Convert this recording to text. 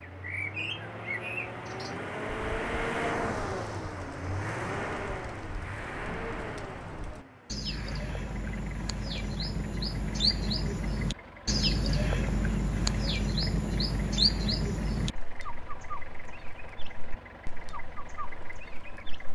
(no speech)